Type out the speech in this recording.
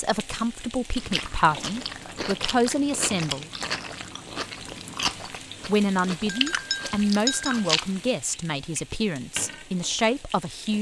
of a comfortable picnic party were cosily assembled when an unbidden and most unwelcome guest made his appearance in the shape of a huge